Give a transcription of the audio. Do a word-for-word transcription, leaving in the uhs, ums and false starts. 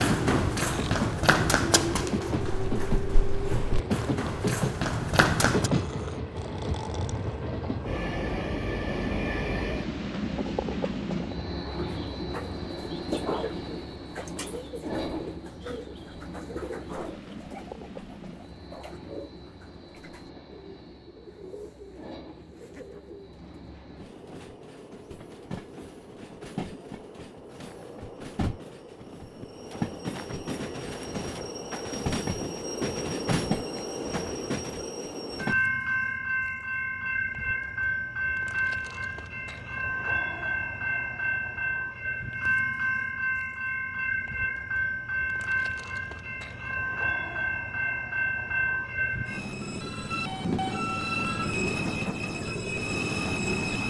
(no speech)